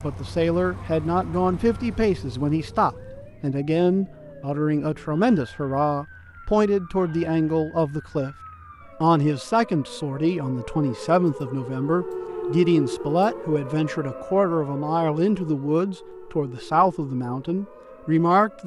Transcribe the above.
But the sailor had not gone 50 paces when he stopped, and again, uttering a tremendous hurrah, pointed toward the angle of the cliff. On his second sortie, on the 27th of November, Gideon Spilett, who had ventured a quarter of a mile into the woods toward the south of the mountain, remarked